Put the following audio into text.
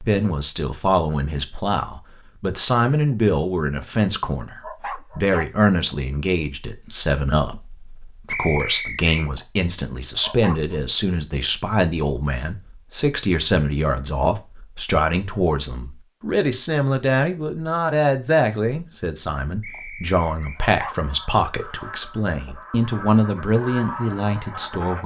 Ben was still following his plow, but Simon and Bill were in a fence corner, very earnestly engaged at 7-Up. Of course, the game was instantly suspended as soon as they spied the old man, 60 or 70 yards off, striding towards them. "Pretty similar, Daddy, but not exactly," said Simon, drawing a pack from his pocket to explain. Into one of the brilliantly lighted store